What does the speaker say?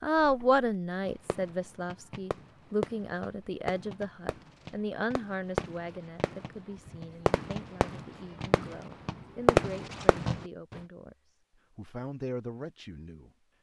"Ah, what a night!" said Veslovsky, looking out at the edge of the hut and the unharnessed wagonette that could be seen in the faint light of the evening glow in the great frame of the open doors. "Who found there the wretch you knew?"